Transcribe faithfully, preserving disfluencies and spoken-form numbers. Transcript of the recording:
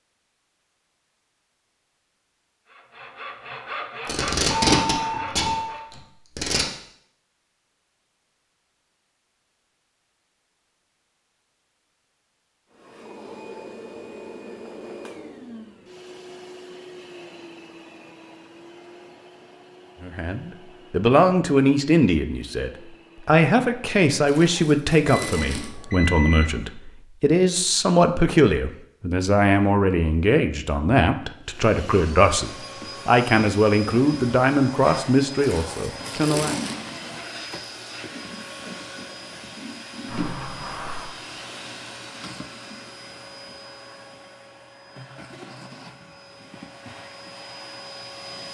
Hand? They belong to an East Indian, you said. I have a case I wish you would take up for me, went on the merchant. It is somewhat peculiar, but as I am already engaged on that, to try to clear Darcy, I can as well include the Diamond Cross mystery also. Colonel Lang.